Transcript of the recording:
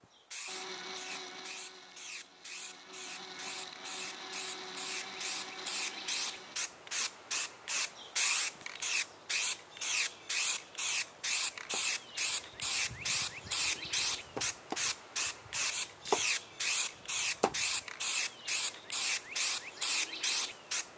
(no speech)